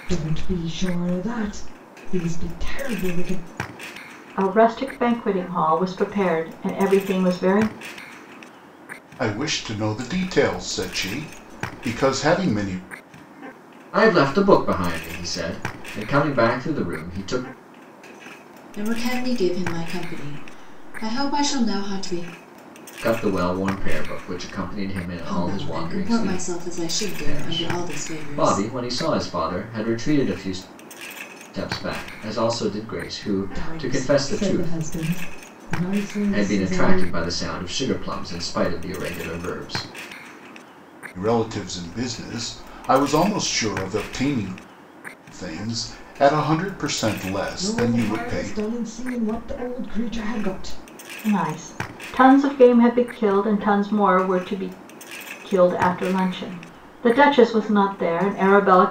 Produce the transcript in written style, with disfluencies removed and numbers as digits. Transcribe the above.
Don't be sure of that. These be terribly wicked. A rustic banqueting hall was prepared, and everything was very... I wish to know the details, said she, because having many... I had left a book behind me, he said, and coming back through the room, he took... And will kindly give him my company. I hope I shall know how to be... Got the well-worn prayer book, which accompanied him in all his wanderings. I comport myself as I should do under all these favors. Bobby, when he saw his father, had retreated a few steps back, as also did Grace, who, to confess the truth, had been attracted by the sound of sugar plums in spite of the irregular verbs. Relatives in business, I was almost sure of obtaining things at 100% less than you would pay. Seeing what the old creature had got. Nice. Tons of game had been killed, and tons more were to be killed after luncheon. The Duchess was not there, and Arabella